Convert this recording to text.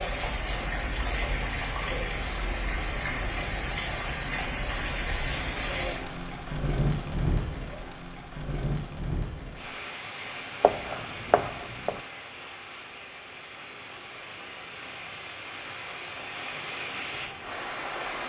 (no speech)